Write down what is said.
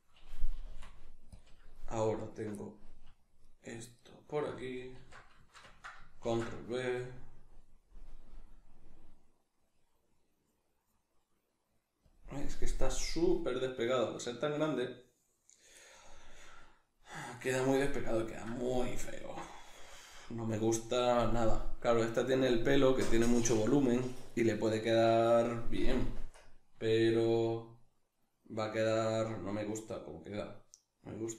Ahora tengo esto por aquí, control V, es que está súper despegado, al ser tan grande queda muy despegado, queda muy feo, no me gusta nada. Claro, esta tiene el pelo que tiene mucho volumen y le puede quedar bien, pero va a quedar, no me gusta como queda, no me gusta.